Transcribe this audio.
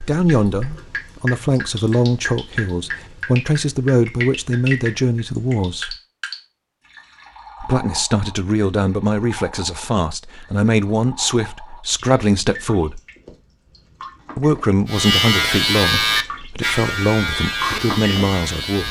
Down yonder, on the flanks of the long chalk hills, one traces the road by which they made their journey to the wars. Blackness started to reel down, but my reflexes are fast, and I made one swift, scrabbling step forward. The workroom wasn't 100 feet long, but it felt longer than a good many miles I'd walked.